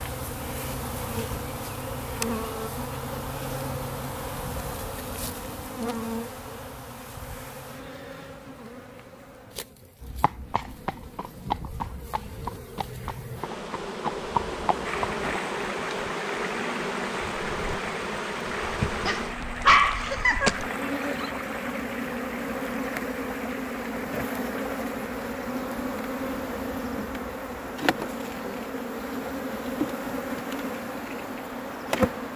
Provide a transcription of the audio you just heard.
(no speech)